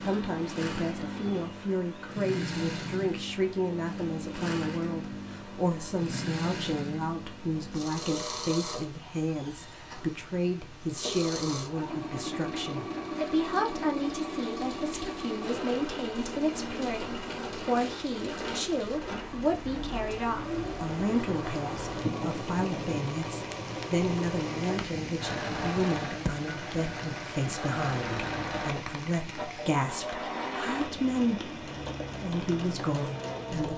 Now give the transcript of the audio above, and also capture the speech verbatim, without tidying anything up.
Sometimes they dance a female fury crazed with drink, shrieking anathemas upon the world, or some slouching lout whose blackened face and hands betrayed his share in the work of destruction. It behoved Ali to see that his perfume was maintained in its purity, or he, too, would be carried off. A lantern passed, a file of bayonets, then another lantern which glimmered on a deathly face behind, and Colette gasped, "Hartmann!" and he was gone, and the